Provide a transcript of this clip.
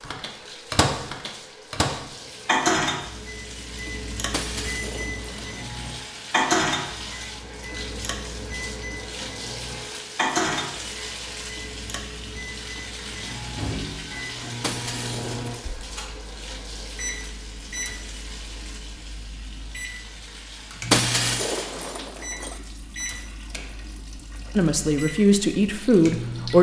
Unanimously refuse to eat food or